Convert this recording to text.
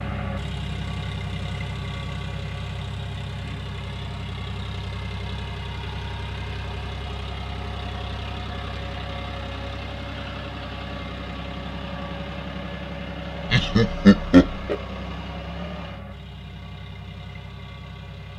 (no speech)